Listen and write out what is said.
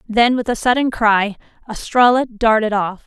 Then, with a sudden cry, Estrella darted off.